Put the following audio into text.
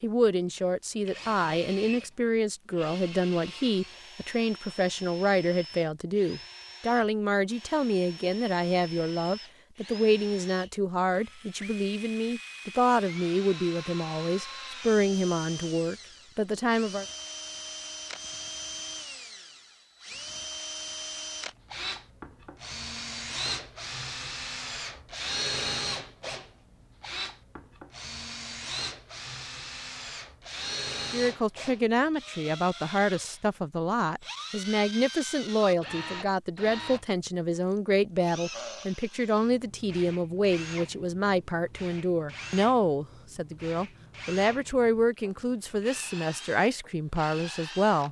He would, in short, see that I, an inexperienced girl, had done what he, a trained professional writer, had failed to do. "Darling Margie, tell me again that I have your love, that the waiting is not too hard, that you believe in me." The thought of me would be with him always, spurring him on to work. But at the time of our... spherical trigonometry about the hardest stuff of the lot, his magnificent loyalty forgot the dreadful tension of his own great battle and pictured only the tedium of waiting which it was my part to endure. "No," said the girl, "the laboratory work includes for this semester ice cream parlors as well."